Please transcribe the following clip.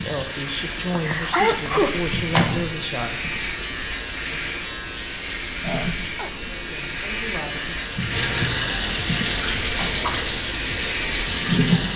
Oh, you should join her sister before she went nervous shy. Thank you, Robert.